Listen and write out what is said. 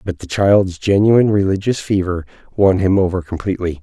but the child's genuine religious fervor won him over completely.